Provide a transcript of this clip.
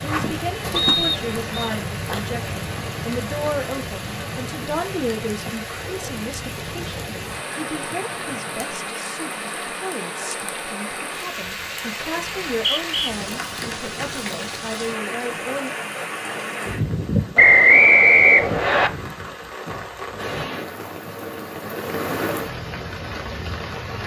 was beginning to torture his mind with conjecture, when the door opened, and to Don Diego's increasing mystification, he beheld his best suit of clothes stepped into the cabin, and clasping your own hand with her uppermost, either your right or